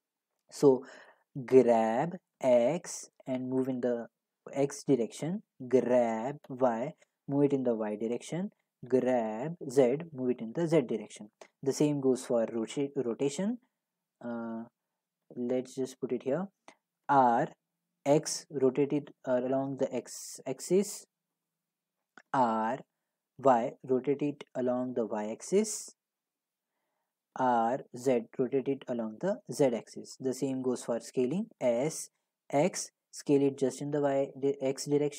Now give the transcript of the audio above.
So grab x and move in the x direction, grab y, move it in the y direction, grab z, move it in the z direction. The same goes for rotation. Let's just put it here. R, x rotated along the x axis, R, y rotated along the y axis, R, z rotated along the z axis. The same goes for scaling. S, x, scale it just in the x direction.